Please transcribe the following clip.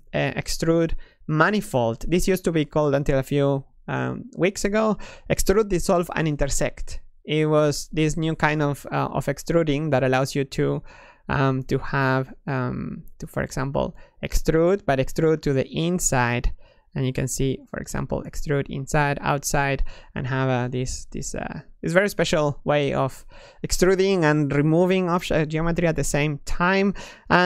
extrude manifold. This used to be called until a few weeks ago extrude, dissolve, and intersect. It was this new kind of extruding that allows you to have for example, extrude, but extrude to the inside, and you can see, for example, extrude inside, outside, and have this very special way of extruding and removing geometry at the same time. And